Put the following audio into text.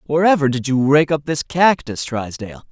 Wherever did you rake up this cactus, Trysdale?